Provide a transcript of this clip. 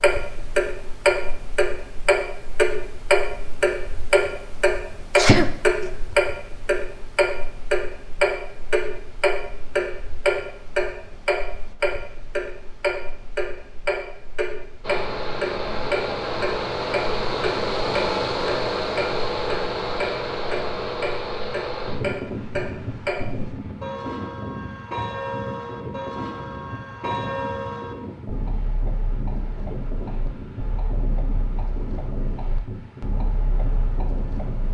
(no speech)